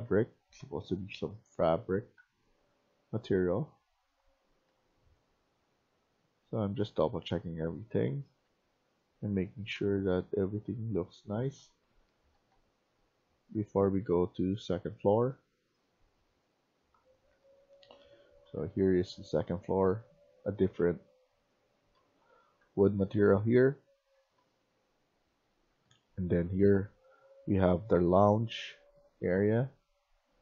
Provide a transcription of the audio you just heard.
fabric, supposed to be some fabric material. So I'm just double checking everything and making sure that everything looks nice before we go to second floor. So here is the second floor, a different wood material here, and then here we have the lounge area,